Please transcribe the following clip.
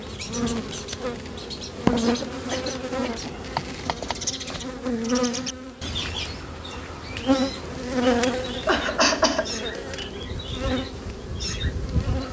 (no speech)